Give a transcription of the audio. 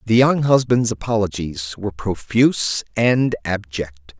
The young husband's apologies were profuse and abject.